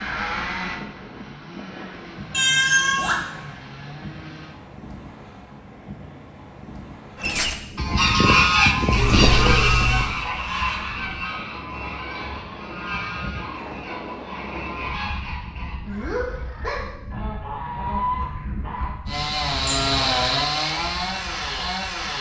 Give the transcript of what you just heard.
(no speech)